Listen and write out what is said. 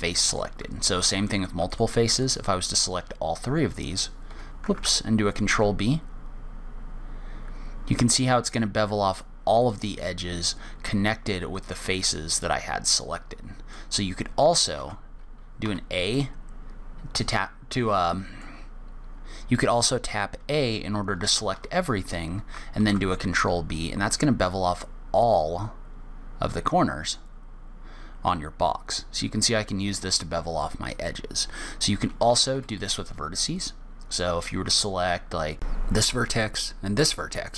face selected. And so same thing with multiple faces. If I was to select all 3 of these, whoops, and do a Control B, you can see how it's going to bevel off all of the edges connected with the faces that I had selected. So you could also do an A to tap to you could also tap A in order to select everything and then do a Control B, and that's going to bevel off all of the corners on your box. So you can see I can use this to bevel off my edges. So you can also do this with vertices. So if you were to select like this vertex and this vertex,